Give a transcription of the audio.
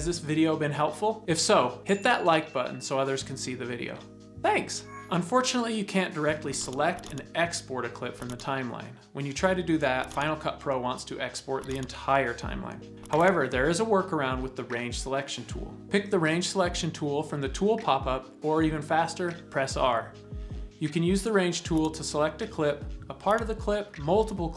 Has this video been helpful? If so, hit that like button so others can see the video. Thanks! Unfortunately, you can't directly select and export a clip from the timeline. When you try to do that, Final Cut Pro wants to export the entire timeline. However, there is a workaround with the range selection tool. Pick the range selection tool from the tool pop-up, or even faster, press R. You can use the range tool to select a clip, a part of the clip, multiple